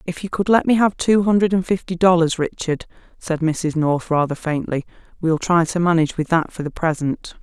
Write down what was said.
"If you could let me have $250, Richard," said Mrs. North rather faintly, "we'll try to manage with that for the present."